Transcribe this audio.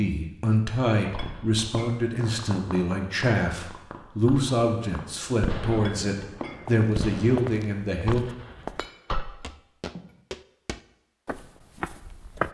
Untied, responded instantly like chaff. Loose objects fled towards it. There was a yielding in the hilt.